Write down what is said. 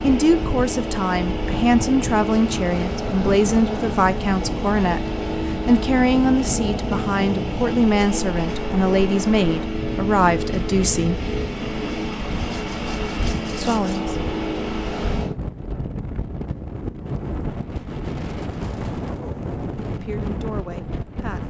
In due course of time, a handsome travelling chariot, emblazoned with a viscount's coronet, and carrying on the seat behind a portly manservant and a lady's maid, arrived at Ducie. Swallowings. Appeared in the doorway, hat